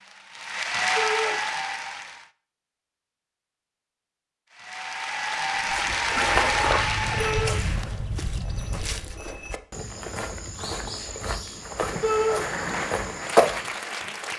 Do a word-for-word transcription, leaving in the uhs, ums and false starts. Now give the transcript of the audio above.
(no speech)